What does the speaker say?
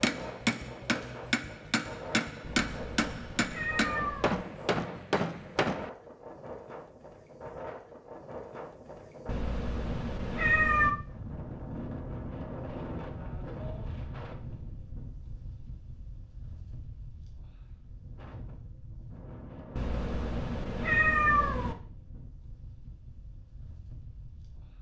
(no speech)